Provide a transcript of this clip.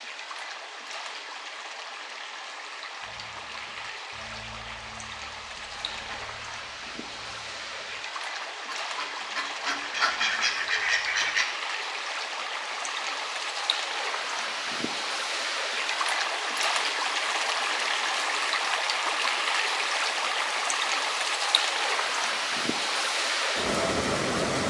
(no speech)